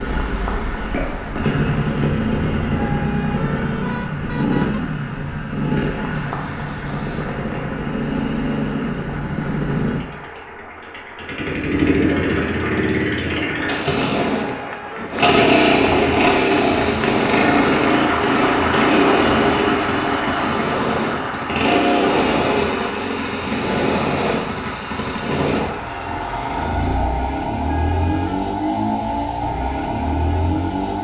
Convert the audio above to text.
(no speech)